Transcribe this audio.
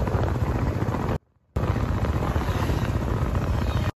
(no speech)